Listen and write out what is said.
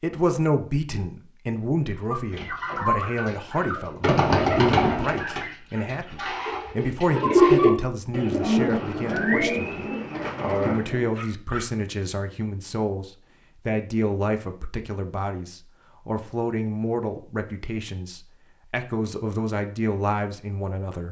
It was no beaten and wounded ruffian, but a hale and hearty fellow, who looked bright and happy, and before he could speak and tell his news the sheriff began to question him. The material of these personages are human souls, the ideal life of particular bodies, or floating mortal reputations, echoes of those ideal lives in one another.